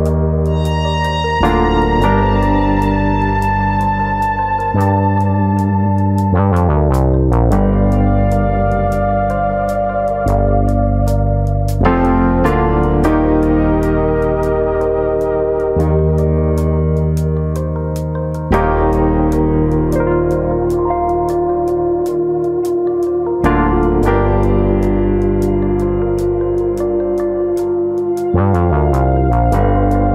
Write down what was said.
(no speech)